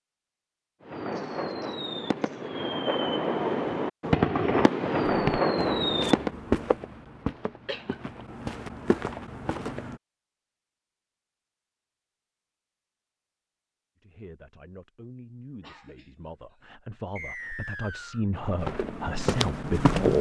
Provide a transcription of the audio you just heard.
Hear that I not only knew this lady's mother and father, but that I've seen her herself before.